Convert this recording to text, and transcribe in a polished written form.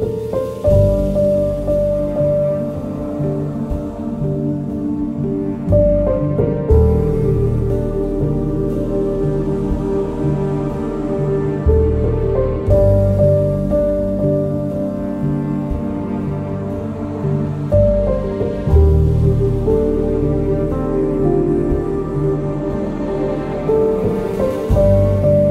(no speech)